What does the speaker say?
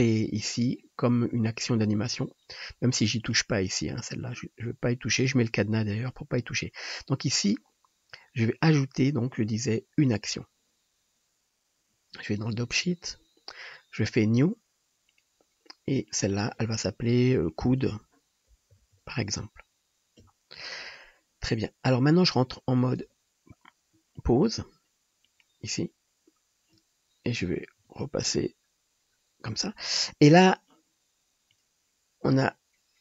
Et ici, comme une action d'animation, même si j'y touche pas ici, hein, celle-là, je ne vais pas y toucher, je mets le cadenas d'ailleurs pour pas y toucher. Donc ici, je vais ajouter, donc je disais, une action. Je vais dans le Dopsheet, je fais New, et celle-là, elle va s'appeler coude, par exemple. Très bien. Alors maintenant, je rentre en mode pause, ici, et je vais repasser comme ça. Et là, on a